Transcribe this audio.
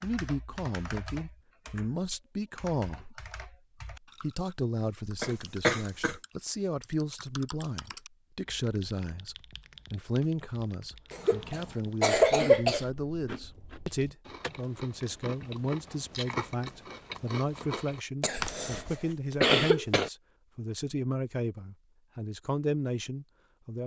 You need to be calm, Pinky. You must be calm. He talked aloud for the sake of distraction. Let's see how it feels to be blind. Dick shut his eyes. And flaming commas and Catherine wheels floated inside the lids. Don Francisco at once displayed the fact that night's reflection had quickened his apprehensions for the city of Maracaibo and his condemnation of the